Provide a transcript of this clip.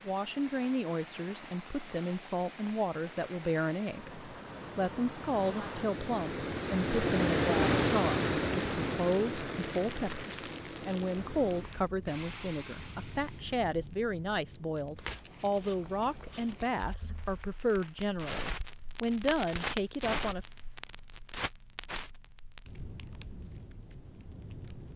Wash and drain the oysters and put them in salt and water that will bear an egg. Let them scald till plump, then put them in a glass jar, with some cloves and whole peppers, and when cold cover them with vinegar. A fat shad is very nice boiled, although rock and bass are preferred generally. When done, take it up on a